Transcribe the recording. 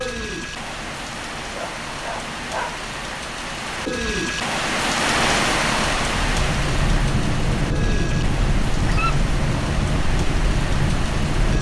(no speech)